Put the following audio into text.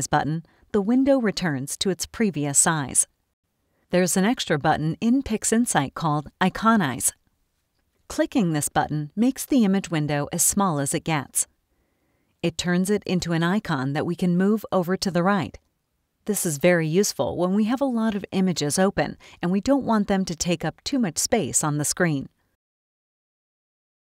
button, the window returns to its previous size. There's an extra button in PixInsight called Iconize. Clicking this button makes the image window as small as it gets. It turns it into an icon that we can move over to the right. This is very useful when we have a lot of images open and we don't want them to take up too much space on the screen.